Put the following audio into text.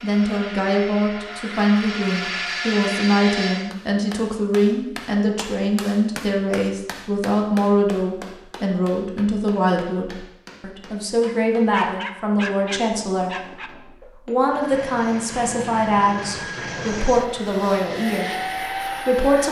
Then told Geirvald to find Vigrid. He was the Nightingale, and he took the ring, and the train went their race without more ado, and rode into the wildwood. Of so grave a matter from the Lord Chancellor, one of the kind specified as, report to the royal ear. Report to